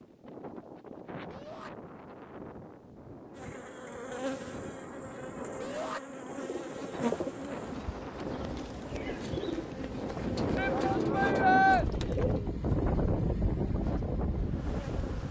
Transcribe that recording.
(no speech)